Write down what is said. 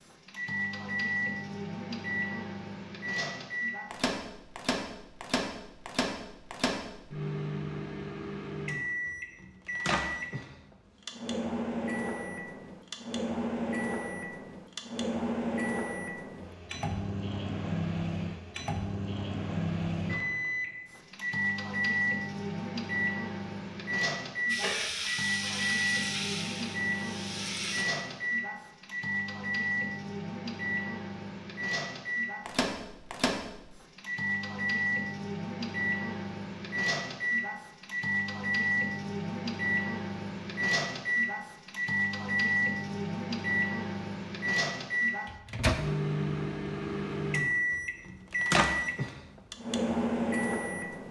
(no speech)